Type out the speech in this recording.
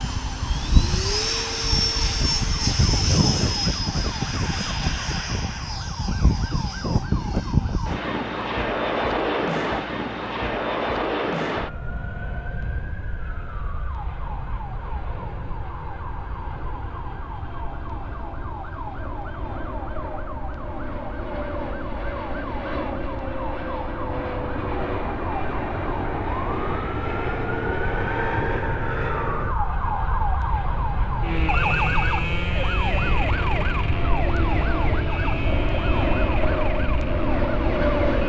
(no speech)